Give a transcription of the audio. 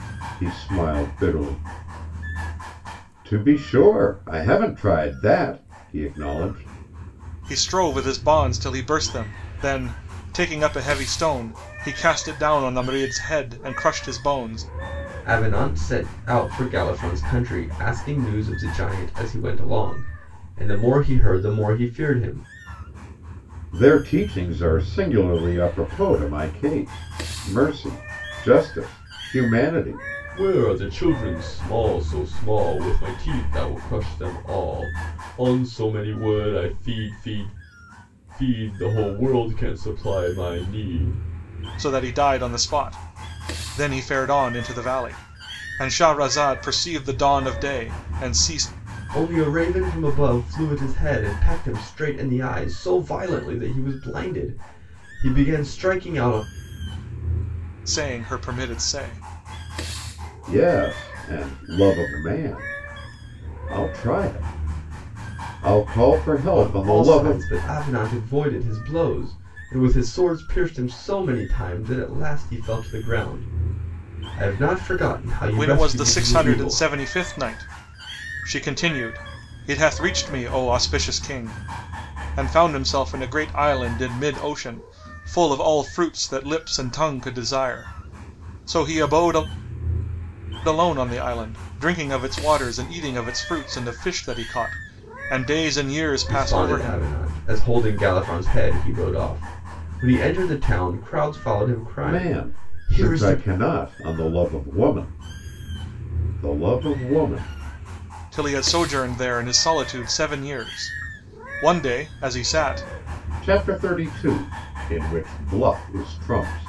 He smiled bitterly. To be sure, I haven't tried that, he acknowledged. He strove with his bonds till he burst them. Then, taking up a heavy stone, he cast it down on the Mariid's head and crushed his bones. Avenant set out for Galifron's country, asking news of the giant as he went along, and the more he heard, the more he feared him. Their teachings are singularly apropos to my case. Mercy, justice, humanity. Where are the children small, so small, with my teeth I will crush them all. On so many wood I feed, the whole world can't supply my need. So that he died on the spot. Then he fared on into the valley, and Shahrazad perceived the dawn of day, and ceased. Only a raven from above flew at his head and pecked him straight in the eyes so violently that he was blinded. He began striking out, saying her permitted say. Yes, and love of the man. I'll try it. I'll call for help on the love of... But Avenant avoided his blows, and with his swords pierced him so many times that at last he fell to the ground. I have not forgotten how you rescued me. When it was the 675th night, she continued, It hath reached me, O auspicious king, and found himself in a great island in mid-ocean, full of all fruits that lips and tongue could desire. So he abode alone on the island, drinking of its waters and eating of its fruits and of fish that he caught, and days and years passed over him. Avenant, as holding Galifron's head, he rode off. When he entered the town, crowds followed him, crying, Man, since I cannot on the love of woman. The love of woman. Till he had sojourned there in his solitude 7 years. One day, as he sat... Chapter 32, in which bluff is trumps.